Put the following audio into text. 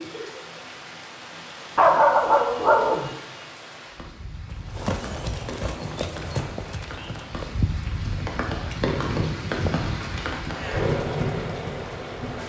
(no speech)